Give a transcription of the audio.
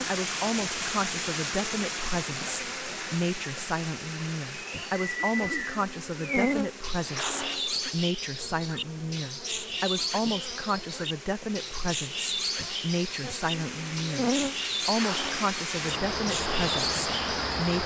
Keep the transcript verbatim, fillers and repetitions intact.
I was almost conscious of a definite presence. Nature silently near. I was almost conscious of a definite presence. Nature silently near. I was almost conscious of a definite presence. Nature silently near. Almost conscious of a definite presence. Nature